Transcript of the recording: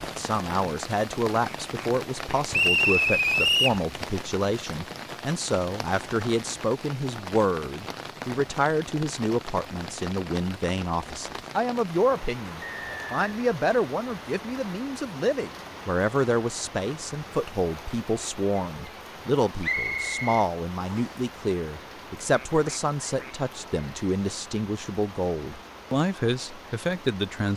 Some hours had to elapse before it was possible to effect the formal capitulation, and so, after he had spoken his word, he retired to his new apartments in the Wind Vane office. I am of your opinion. Find me a better one or give me the means of living. Wherever there was space and foothold, people swarmed. Little people, small and minutely clear, except where the sunset touched them to indistinguishable gold. Life has affected the